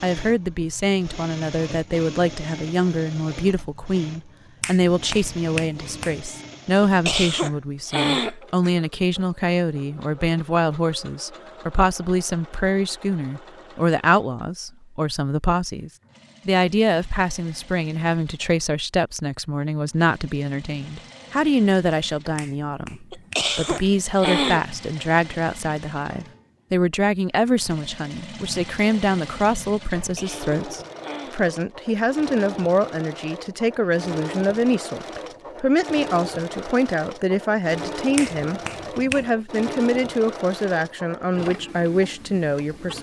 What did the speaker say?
I have heard the bees saying to one another that they would like to have a younger and more beautiful queen, and they will chase me away in disgrace. No habitation would we see, only an occasional coyote, or a band of wild horses, or possibly some prairie schooner, or the outlaws, or some of the posses. The idea of passing the spring and having to trace our steps next morning was not to be entertained. How do you know that I shall die in the autumn? But the bees held her fast and dragged her outside the hive. They were dragging ever so much honey, which they crammed down the cross little princess's throats. At present, he hasn't enough moral energy to take a resolution of any sort. Permit me also to point out that if I had detained him, we would have been committed to a course of action on which I wish to know your perspective.